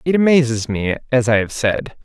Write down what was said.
It amazes me, as I have said,